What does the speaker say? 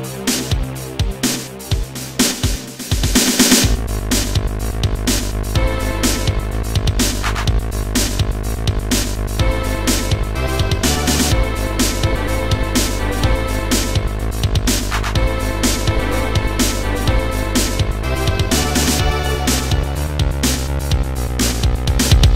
(no speech)